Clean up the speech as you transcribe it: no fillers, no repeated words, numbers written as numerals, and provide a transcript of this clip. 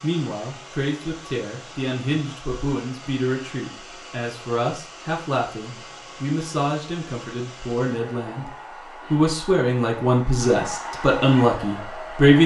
Meanwhile, crazed with terror, the unhinged baboons beat a retreat. As for us, half laughing, we massaged and comforted poor Ned Land, who was swearing like one possessed, but unlucky, braving